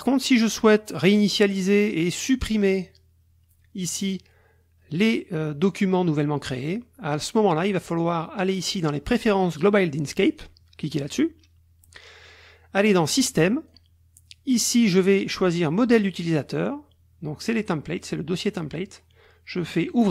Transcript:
Contre, si je souhaite réinitialiser et supprimer ici les documents nouvellement créés, à ce moment-là, il va falloir aller ici dans les préférences globales d'Inkscape, cliquer là-dessus, aller dans Système, ici je vais choisir modèle d'utilisateur, donc c'est les templates, c'est le dossier template, je fais ouvrir.